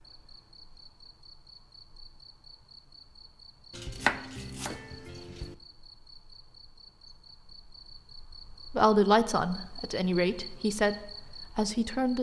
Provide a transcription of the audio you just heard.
"Well, the light's on, at any rate," he said, as he turned